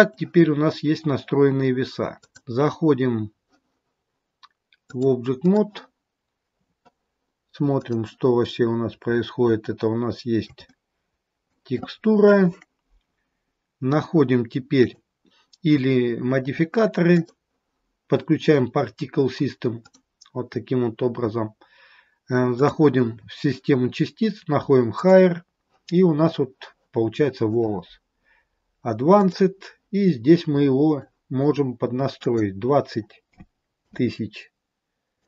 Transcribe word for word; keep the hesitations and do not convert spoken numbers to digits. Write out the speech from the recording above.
Теперь у нас есть настроенные веса. Заходим в Object Mode. Смотрим, что вообще у нас происходит. Это у нас есть текстура. Находим теперь или модификаторы. Подключаем Particle System. Вот таким вот образом. Заходим в систему частиц. Находим Higher. И у нас вот получается волос. Advanced. И здесь мы его можем поднастроить. двадцать тысяч